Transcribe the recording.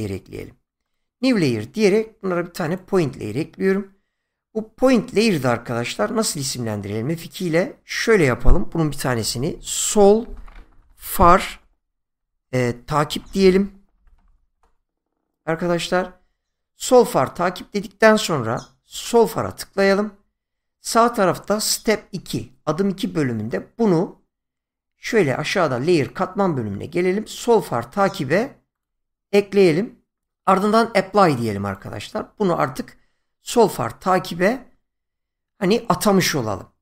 layer ekleyelim. New layer diyerek bunlara bir tane point layer ekliyorum. Bu point layer'da arkadaşlar nasıl isimlendirelim? F2 ile şöyle yapalım. Bunun bir tanesini sol far takip diyelim. Arkadaşlar sol far takip dedikten sonra sol far'a tıklayalım. Sağ tarafta step 2 adım 2 bölümünde bunu şöyle aşağıda layer katman bölümüne gelelim. Sol far takibe ekleyelim. Ardından apply diyelim arkadaşlar. Bunu artık sol far takibe hani atamış olalım.